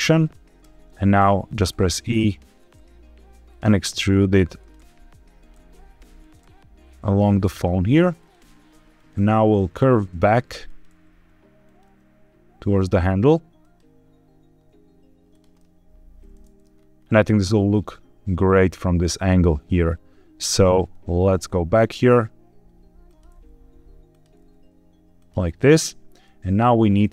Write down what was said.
and now just press E and extrude it along the phone here. And now we'll curve back towards the handle. And I think this will look great from this angle here. So let's go back here like this. And now we need